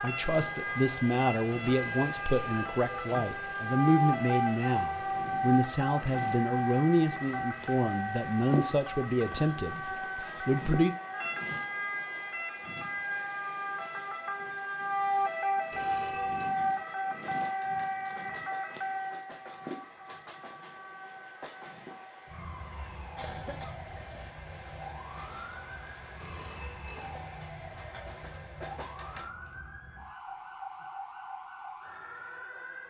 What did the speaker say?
I trust that this matter will be at once put in the correct light as a movement made now, when the South has been erroneously informed that none such would be attempted, would produce